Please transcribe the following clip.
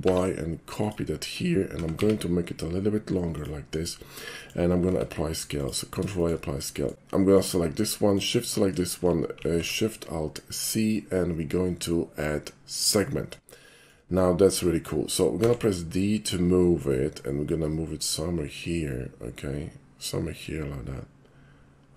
Y and copy that here, and I'm going to make it a little bit longer like this, and I'm going to apply scale. So Control Y, apply scale. I'm going to select this one, Shift select this one, Shift Alt C, and we're going to add segment. Now that's really cool. So we're going to press D to move it, and we're going to move it somewhere here, okay? Somewhere here like that.